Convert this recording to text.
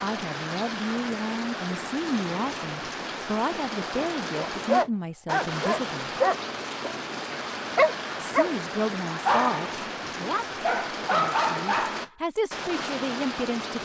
I have loved you long and seen you often, for I have the fairy gift of making myself invisible." As soon as Groghan saw it, "What!" cried she, "has this creature the impudence to